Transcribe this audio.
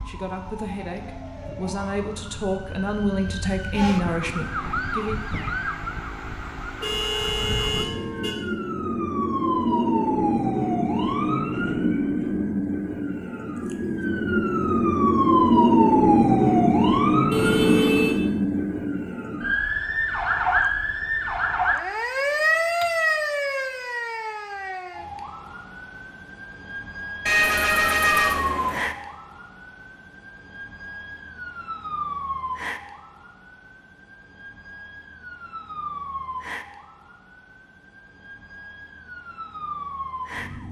She got up with a headache, was unable to talk and unwilling to take any nourishment,